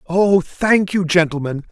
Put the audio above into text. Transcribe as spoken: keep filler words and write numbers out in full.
Oh, thank you, gentlemen.